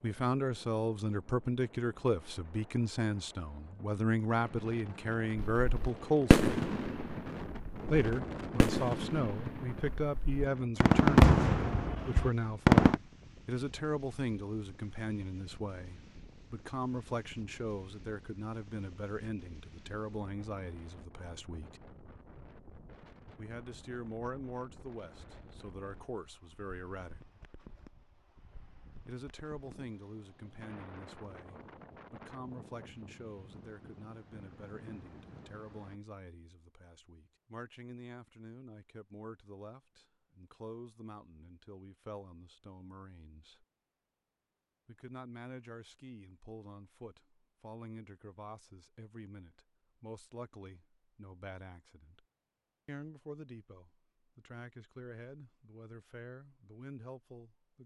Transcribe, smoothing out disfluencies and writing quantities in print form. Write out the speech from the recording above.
We found ourselves under perpendicular cliffs of beacon sandstone, weathering rapidly and carrying veritable coal steel. Later, on soft snow, we picked up E. Evans' return, which were now falling. It is a terrible thing to lose a companion in this way, but calm reflection shows that there could not have been a better ending to the terrible anxieties of the past week. We had to steer more and more to the west, so that our course was very erratic. It is a terrible thing to lose a companion in this way, but calm reflection shows that there could not have been a better ending to the terrible anxieties of the past week. Marching in the afternoon, I kept more to the left and closed the mountain until we fell on the stone moraines. We could not manage our ski and pulled on foot, falling into crevasses every minute. Most luckily, no bad accident. Cairn before the depot. The track is clear ahead, the weather fair, the wind helpful, the